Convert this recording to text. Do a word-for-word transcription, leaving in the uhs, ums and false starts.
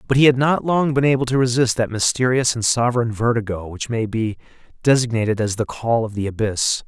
But he had not long been able to resist that mysterious and sovereign vertigo which may be designated as the call of the abyss.